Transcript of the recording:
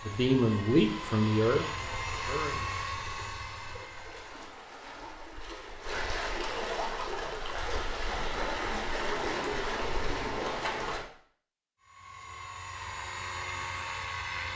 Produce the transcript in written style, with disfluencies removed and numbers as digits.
The demon leaped from the earth.